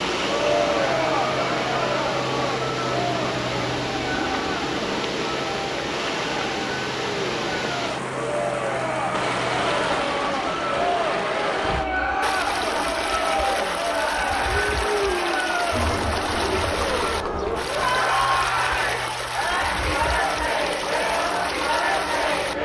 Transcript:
(no speech)